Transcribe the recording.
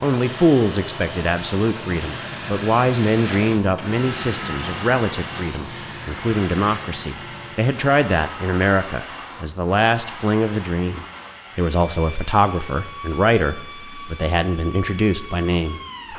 Only fools expected absolute freedom, but wise men dreamed up many systems of relative freedom, including democracy. They had tried that in America as the last fling of the dream. There was also a photographer and writer, but they hadn't been introduced by name.